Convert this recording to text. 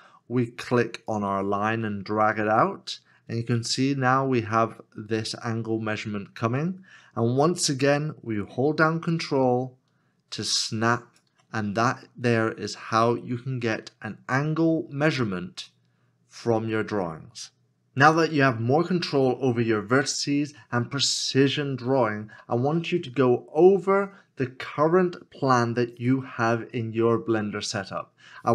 we click on our line and drag it out, and you can see now we have this angle measurement coming. And once again, we hold down Control to snap, and that there is how you can get an angle measurement from your drawings. Now that you have more control over your vertices and precision drawing, I want you to go over the current plan that you have in your Blender setup. I